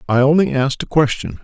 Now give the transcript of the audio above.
I only asked a question.